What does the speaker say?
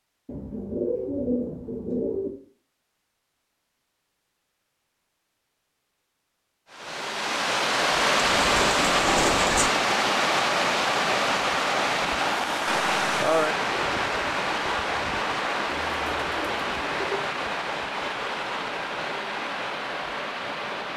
(no speech)